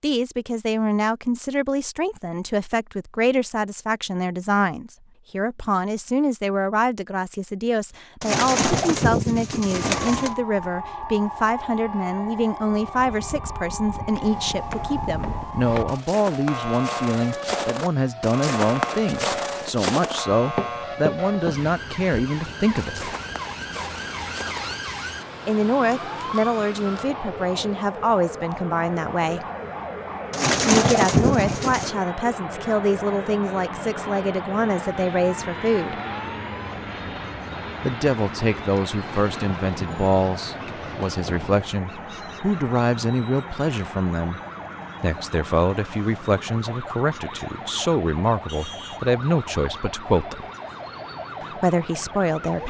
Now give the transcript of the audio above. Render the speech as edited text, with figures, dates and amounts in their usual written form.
These because they were now considerably strengthened to effect with greater satisfaction their designs. Hereupon, as soon as they were arrived at Gracias a Dios, they all put themselves in their canoes and entered the river, being 500 men, leaving only 5 or 6 persons in each ship to keep them. No, a ball leaves one feeling that one has done a wrong thing, so much so that one does not care even to think of it. In the north, metallurgy and food preparation have always been combined that way. When you get up north, watch how the peasants kill these little things like 6-legged iguanas that they raise for food. The devil take those who first invented balls, was his reflection. Who derives any real pleasure from them? Next there followed a few reflections of a correctitude so remarkable that I have no choice but to quote them. Whether he spoiled their